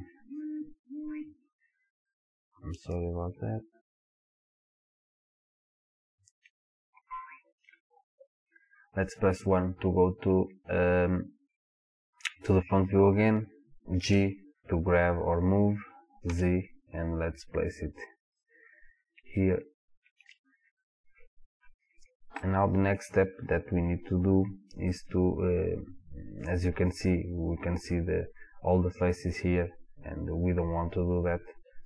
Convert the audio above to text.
I'm sorry about that. Let's press 1 to go to the front view again, G to grab or move, Z, and let's place it here. And now the next step that we need to do is to, as you can see, we can see all the faces here, and we don't want to do that.